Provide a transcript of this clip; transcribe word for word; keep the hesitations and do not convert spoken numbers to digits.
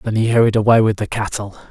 Then he hurried away with the cattle.